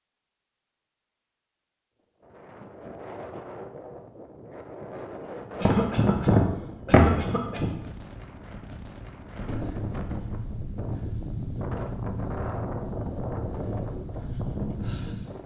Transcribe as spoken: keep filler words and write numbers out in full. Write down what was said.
(no speech)